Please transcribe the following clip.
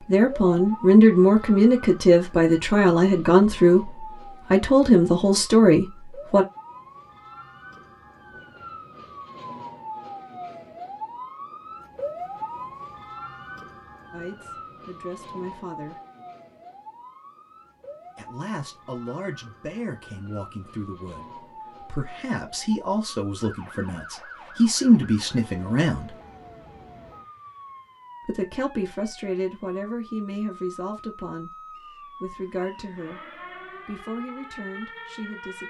Thereupon, rendered more communicative by the trial I had gone through, I told him the whole story, what addressed to my father. At last, a large bear came walking through the wood. Perhaps he also was looking for nuts. He seemed to be sniffing around. But the Kelpie frustrated whatever he may have resolved upon with regard to her. Before he returned, she had disappeared.